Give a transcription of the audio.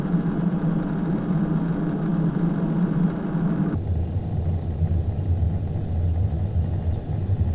(no speech)